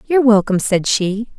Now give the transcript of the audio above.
"You're welcome," said she.